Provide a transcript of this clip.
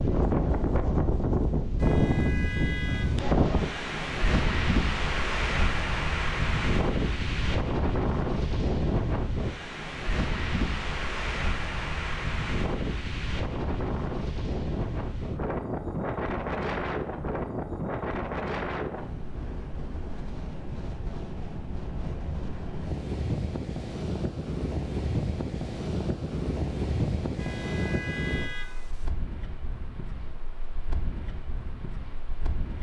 (no speech)